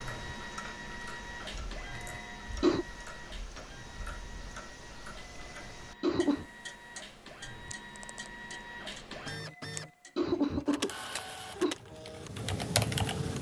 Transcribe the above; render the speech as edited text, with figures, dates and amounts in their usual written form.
(no speech)